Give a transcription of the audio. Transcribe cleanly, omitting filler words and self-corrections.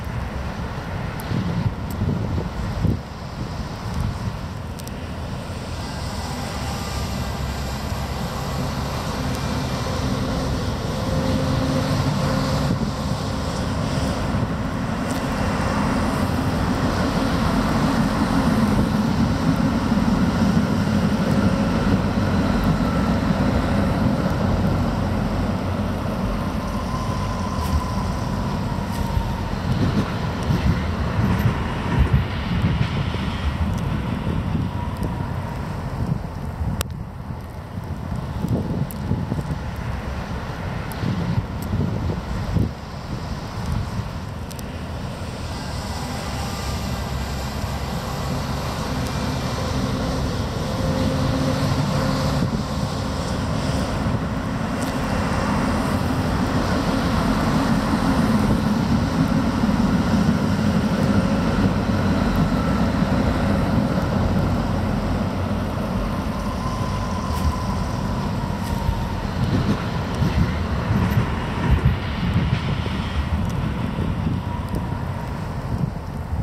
(no speech)